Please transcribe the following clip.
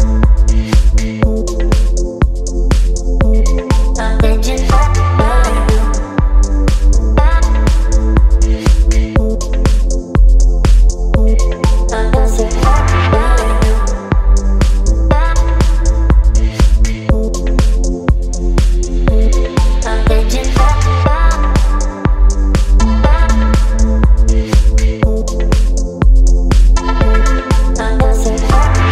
(no speech)